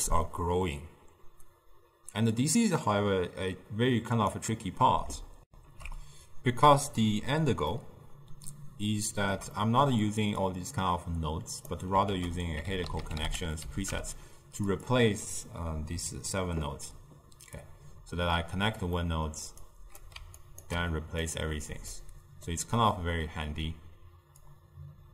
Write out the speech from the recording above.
are growing. And this is, however, a very kind of a tricky part, because the end goal is that I'm not using all these kind of nodes, but rather using a helical connections presets to replace these 7 nodes. Okay, so that I connect 1 node, then replace everything. So it's kind of very handy.